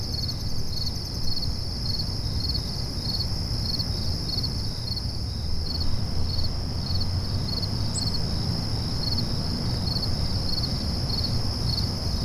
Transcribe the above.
(no speech)